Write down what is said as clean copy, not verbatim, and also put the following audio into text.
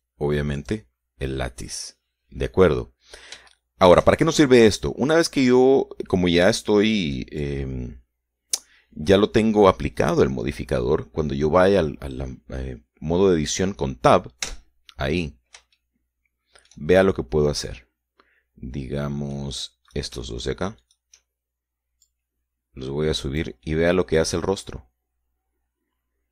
obviamente el látiz. ¿De acuerdo? Ahora, ¿para qué nos sirve esto? Una vez que yo, como ya estoy, ya lo tengo aplicado el modificador, cuando yo vaya al modo de edición con Tab, ahí, vea lo que puedo hacer. Digamos, estos dos de acá. Los voy a subir y vea lo que hace el rostro.